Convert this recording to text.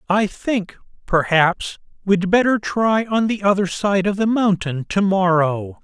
I think, perhaps, we'd better try on the other side of the mountain tomorrow.